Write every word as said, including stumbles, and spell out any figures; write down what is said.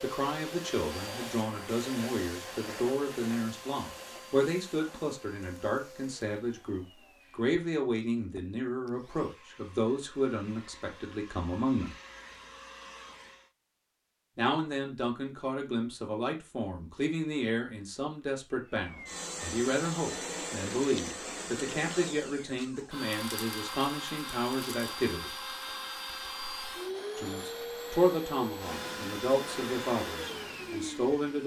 The cry of the children had drawn a dozen warriors to the door of the nearest bluff, where they stood clustered in a dark and savage group, gravely awaiting the nearer approach of those who had unexpectedly come among them. Now and then Duncan caught a glimpse of a light form cleaving the air in some desperate battle, and he rather hoped than believed that the captive yet retained the command of his astonishing powers of activity. Tore the tomahawk from the belts of their fathers and stole into the